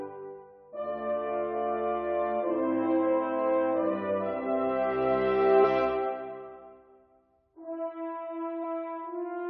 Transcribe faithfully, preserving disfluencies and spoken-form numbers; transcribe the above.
(no speech)